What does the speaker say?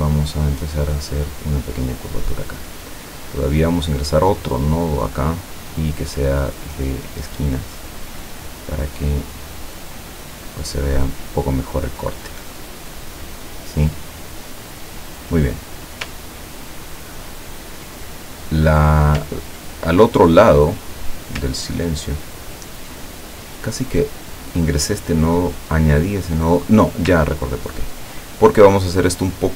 Vamos a empezar a hacer una pequeña curvatura acá. Todavía vamos a ingresar otro nodo acá y que sea de esquinas para que pues se vea un poco mejor el corte. ¿Sí? Muy bien. Al otro lado del silencio, casi que ingresé este nodo, añadí ese nodo. No, ya recordé por qué. Porque vamos a hacer esto un poco